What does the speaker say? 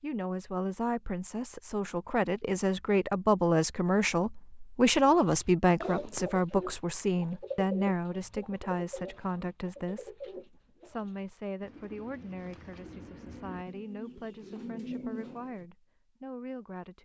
You know as well as I, Princess, that social credit is as great a bubble as commercial. We should all of us be bankrupts if our books were seen and narrow to stigmatize such conduct as this. Some may say that for the ordinary courtesies of society no pledges of friendship are required, no real gratitude